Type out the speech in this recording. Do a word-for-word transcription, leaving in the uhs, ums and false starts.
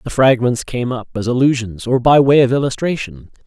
The fragments came up as allusions or by way of illustration,